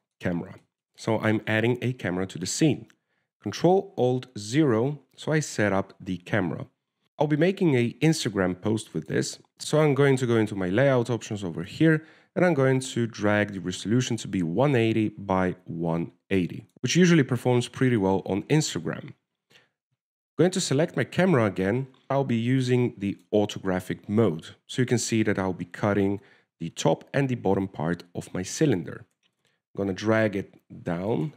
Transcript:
camera. So I'm adding a camera to the scene. Control-Alt-0, so I set up the camera. I'll be making an Instagram post with this, so I'm going to go into my layout options over here, and I'm going to drag the resolution to be 180 by 180, which usually performs pretty well on Instagram. I'm going to select my camera again. I'll be using the orthographic mode, so you can see that I'll be cutting the top and the bottom part of my cylinder. I'm going to drag it down